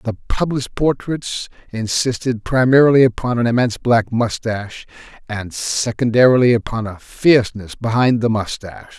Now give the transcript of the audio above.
The published portraits insisted primarily upon an immense black mustache and secondarily upon a fierceness behind the mustache.